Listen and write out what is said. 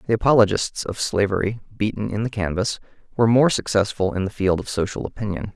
The apologists of slavery, beaten in the canvas, were more successful in the field of social opinion.